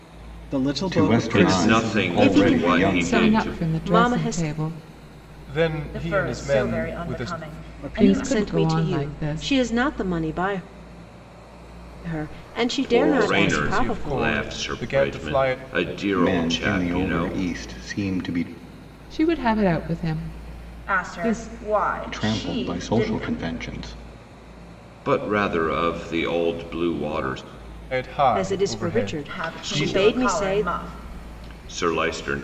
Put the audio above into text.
The little book. It's nothing to what he did to Mama has table. Then he and his men with his Please sent me to you. Like she is not the money by her, and she dare not ask Papa for it. Began to fly it. A dear old chap, you know. East seemed to be. She would have it out with him. Asked her why. Trampled by social conventions. But rather of the old blue waters. As it is for Richard. She bade me say, Sir Leicester